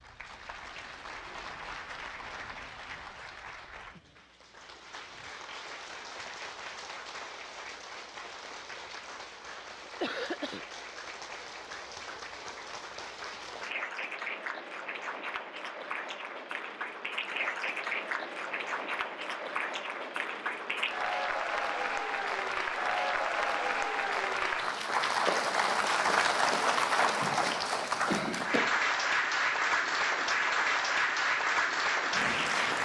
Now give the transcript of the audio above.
(no speech)